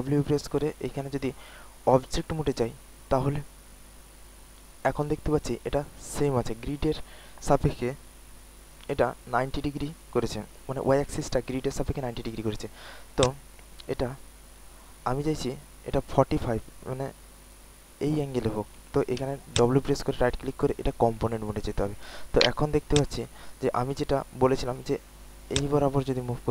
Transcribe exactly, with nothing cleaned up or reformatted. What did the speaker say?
W press করে এখানে যদি অবজেক্ট মোডে যাই তাহলে এখন দেখতে পাচ্ছি এটা সেম আছে, গ্রিডের সাপেক্ষে এটা নাইনটি ডিগ্রি করেছে, মানে ওয়াই অ্যাক্সিসটা গ্রিডের সাপেক্ষে নাইনটি ডিগ্রি করেছে। তো এটা আমি চাইছি এটা ফর্টি ফাইভ মানে এই অ্যাঙ্গেলে হোক। তো এখানে ডব্লিউ প্রেস করে রাইট ক্লিক করে এটা কম্পোনেন্ট মোডে যেতে হবে। তো এখন দেখতে পাচ্ছি যে আমি যেটা বলেছিলাম যে এই বরাবর যদি মুভ